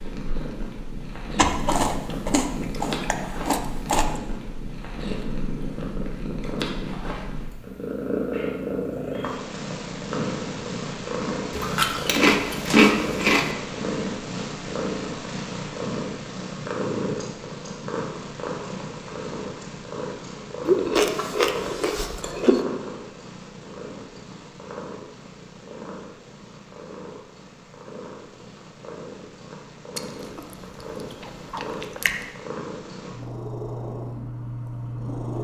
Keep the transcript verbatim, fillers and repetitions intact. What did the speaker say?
(no speech)